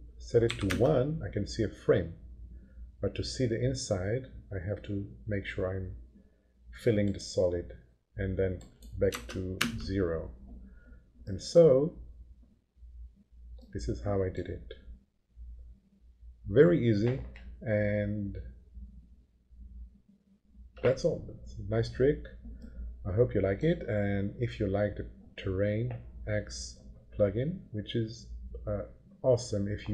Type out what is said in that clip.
set it to 1, I can see a frame. But to see the inside, I have to make sure I'm filling the solid and then back to 0. And so this is how I did it. Very easy, and that's all. It's a nice trick. I hope you like it, and if you like the Terrain X plugin, which is awesome if you